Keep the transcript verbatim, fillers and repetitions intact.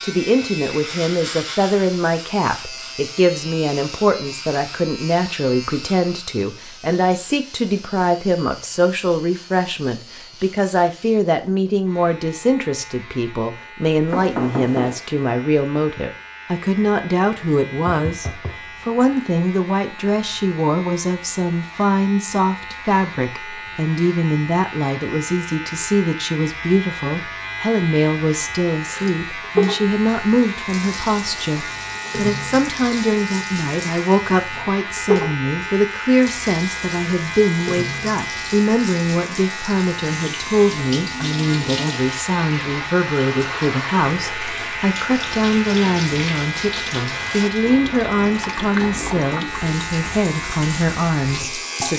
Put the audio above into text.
To be intimate with him is a feather in my cap. It gives me an importance that I couldn't naturally pretend to, and I seek to deprive him of social refreshment because I fear that meeting more disinterested people may enlighten him as to my real motive. I could not doubt who it was. For one thing, the white dress she wore was of some fine, soft fabric, and even in that light it was easy to see that she was beautiful. Helen Mayle was still asleep, and she had not moved from her posture. But at some time during that night I woke up quite suddenly with a clear sense that I had been waked up. Remembering what Dick Parmiter had told me, I mean that every sound reverberated through the house, I crept down the landing on tiptoe. She had leaned her arms upon the sill and her head upon her arms.